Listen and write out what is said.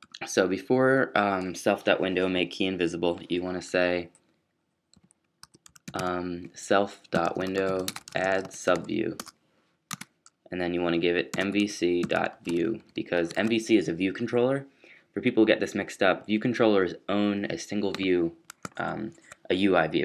So before self.window make key invisible, you want to say self.window add subview, and then you want to give it mvc.view, because MVC is a view controller. For people who get this mixed up, view controllers own a single view, a UI view.